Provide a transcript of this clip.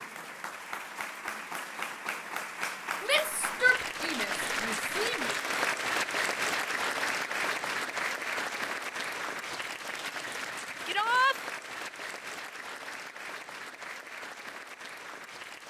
Mr. Penis, you see me? Get off!